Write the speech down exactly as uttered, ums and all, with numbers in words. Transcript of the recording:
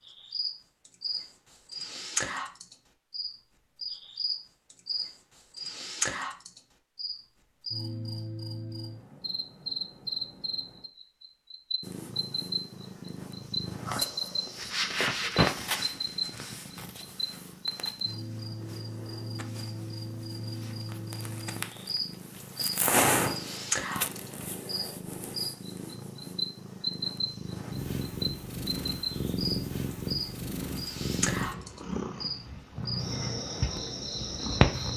(no speech)